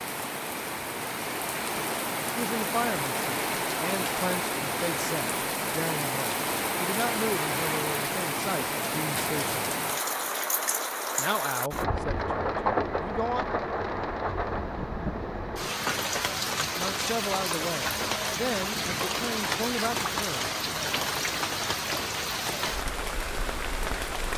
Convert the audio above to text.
He was in the fireman's seat, hands clenched and face set, staring ahead. He did not move until they were within sight of Dean Station. "Now, Al," said the judge. "You go on." Knocked several out of the way. Then, as the train swung about the turn,